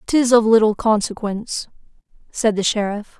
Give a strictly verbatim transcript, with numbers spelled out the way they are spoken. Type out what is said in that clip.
"'Tis of little consequence," said the sheriff.